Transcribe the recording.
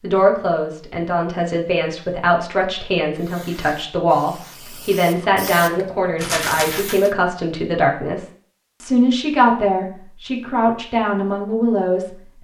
The door closed, and Dantes advanced with outstretched hands until he touched the wall. He then sat down in the corner and his eyes became accustomed to the darkness. As soon as she got there, she crouched down among the willows